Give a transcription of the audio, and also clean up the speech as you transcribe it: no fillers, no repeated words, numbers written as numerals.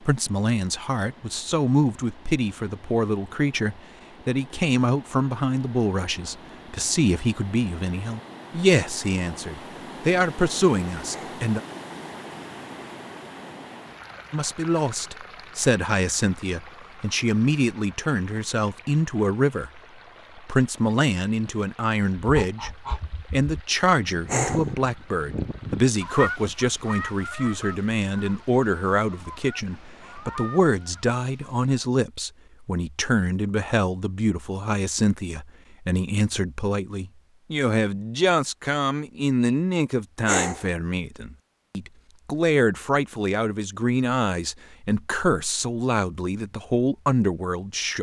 Prince Milan's heart was so moved with pity for the poor little creature that he came out from behind the bulrushes to see if he could be of any help. "Yes," he answered, "they are pursuing us, and must be lost," said Hyacinthia, and she immediately turned herself into a river, Prince Milan into an iron bridge, and the charger into a blackbird. The busy cook was just going to refuse her demand and order her out of the kitchen, but the words died on his lips when he turned and beheld the beautiful Hyacinthia, and he answered politely, "You have just come in the nick of time, fair maiden." He glared frightfully out of his green eyes and cursed so loudly that the whole underworld shook.